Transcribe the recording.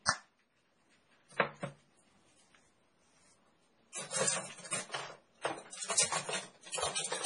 (no speech)